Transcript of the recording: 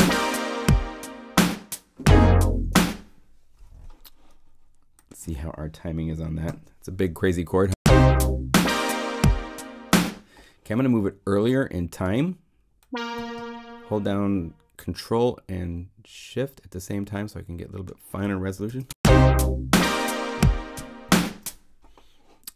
See how our timing is on that. It's a big crazy chord. Okay, I'm gonna move it earlier in time. Hold down Control and Shift at the same time so I can get a little bit finer resolution.